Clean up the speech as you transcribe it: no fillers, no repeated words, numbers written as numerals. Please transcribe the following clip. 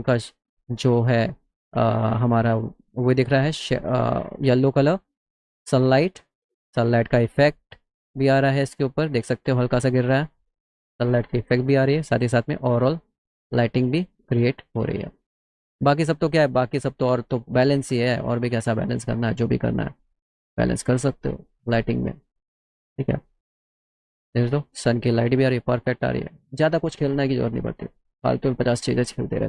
का जो है हमारा वो दिख रहा है येलो कलर। सनलाइट का इफेक्ट भी आ रहा है इसके ऊपर, देख सकते हो हल्का सा गिर रहा है, सनलाइट की इफेक्ट भी आ रही है, साथ ही साथ में ओवरऑल लाइटिंग भी क्रिएट हो रही है। बाकी सब तो क्या है, बाकी सब तो और तो बैलेंस ही है, और भी कैसा बैलेंस करना है, जो भी करना है बैलेंस कर सकते हो लाइटिंग में, ठीक है। देख दो सन की लाइट भी आ रही है, परफेक्ट आ रही है, ज़्यादा कुछ खेलने की जरूरत नहीं पड़ती, फालतू में 50 चीज़ें खेलते रहते।